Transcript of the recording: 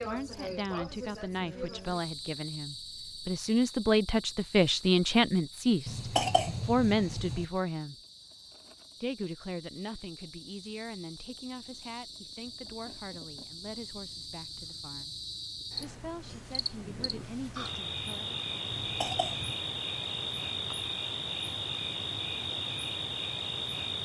Barn sat down and took out the knife which Bella had given him. But as soon as the blade touched the fish, the enchantment ceased. 4 men stood before him. Daegu declared that nothing could be easier, and then taking off his hat, he thanked the dwarf heartily and led his horses back to the farm. The spell, she said, can be heard at any distance, however.